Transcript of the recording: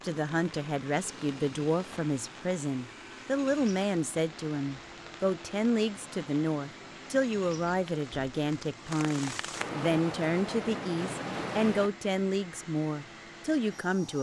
After the hunter had rescued the dwarf from his prison, the little man said to him, "Go 10 leagues to the north, till you arrive at a gigantic pine. Then turn to the east, and go 10 leagues more, till you come to